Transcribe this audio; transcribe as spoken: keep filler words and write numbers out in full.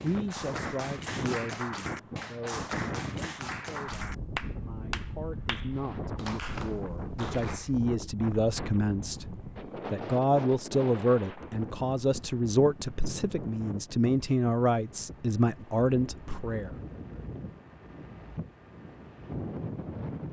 We shall strive to do our duty, though I frankly say that my heart is not in this war, which I see is to be thus commenced, that God will still avert it, and cause us to resort to pacific means to maintain our rights, is my ardent prayer.